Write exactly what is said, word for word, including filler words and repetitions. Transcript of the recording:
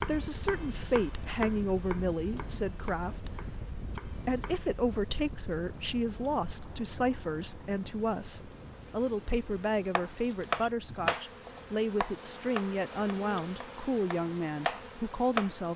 There's a certain fate hanging over Millie, said Kraft, and if it overtakes her, she is lost to Cyphers and to us. A little paper bag of her favorite butterscotch lay with its string yet unwound. Cool young man, who called himself